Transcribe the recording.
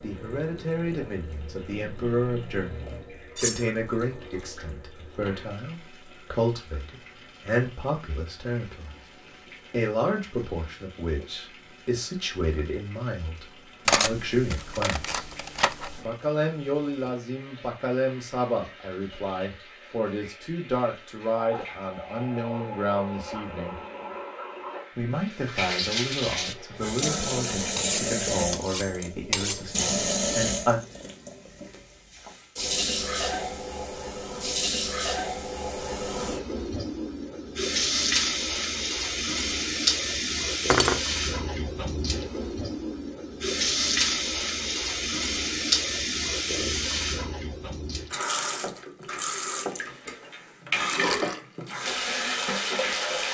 The hereditary dominions of the Emperor of Germany contain a great extent of fertile, cultivated, and populous territory, a large proportion of which is situated in mild, luxuriant climates. Bakalem yoli lazim, bakalem sabah, I reply, for it is too dark to ride on unknown ground this evening. We might defy the little arts of the little politicians to control or vary the irresistible and